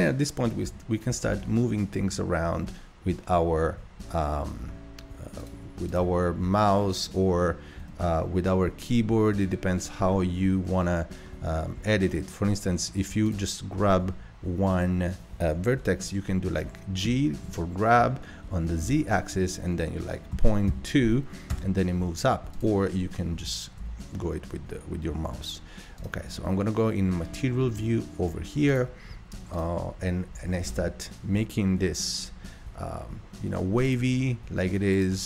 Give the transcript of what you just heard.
At this point, we can start moving things around with our mouse or with our keyboard. It depends how you want to edit it. For instance, if you just grab one vertex, you can do like G for grab on the Z axis, and then you like point to, and then it moves up, or you can just go it with your mouse. Okay, so I'm gonna go in material view over here, and I start making this you know, wavy like it is